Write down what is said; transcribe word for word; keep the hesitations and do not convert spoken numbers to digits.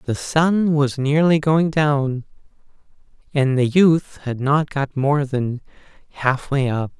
The sun was nearly going down, and the youth had not got more than halfway up.